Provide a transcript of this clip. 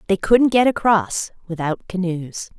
They couldn't get across without canoes.